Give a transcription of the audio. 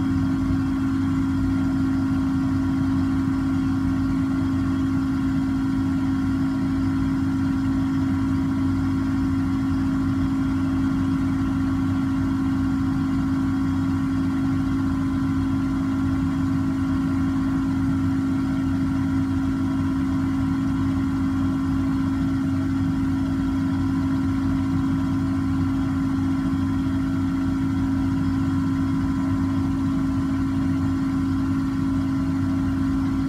(no speech)